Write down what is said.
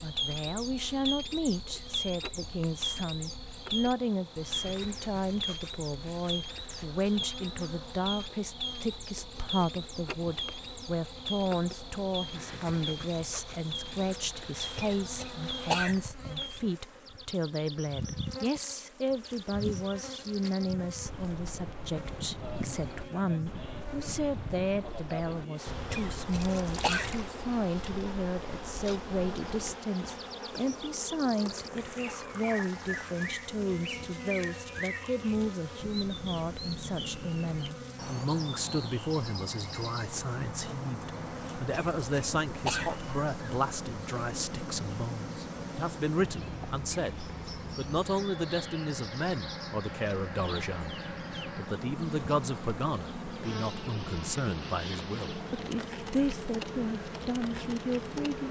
But there we shall not meet, said the King's son, nodding at the same time to the poor boy, who went into the darkest, thickest part of the wood, where thorns tore his humble dress and scratched his face and hands and feet till they bled. Yes, everybody was unanimous on the subject except one, who said that the bell was too small and too fine to be heard at so great a distance, and besides it was very different tones to those that could move a human heart in such a manner. The monk stood before him as his dry sides heaved, and ever as they sank his hot breath blasted dry sticks and bones. It hath been written and said that not only the destinies of men are the care of Darajan, but that even the gods of Pegana be not unconcerned by his will. What is this that you have done to your baby?